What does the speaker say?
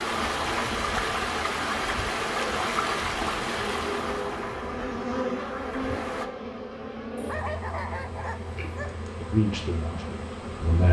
Reach the water.